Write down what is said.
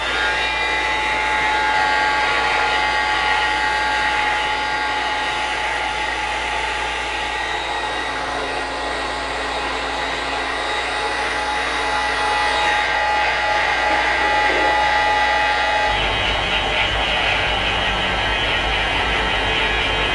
(no speech)